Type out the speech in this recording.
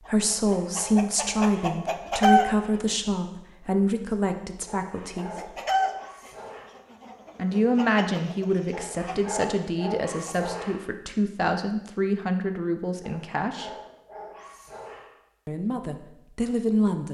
Her soul seemed striving to recover the shock and recollect its faculties. And do you imagine he would have accepted such a deed as a substitute for 2,300 rubles in cash? Mother, they live in London.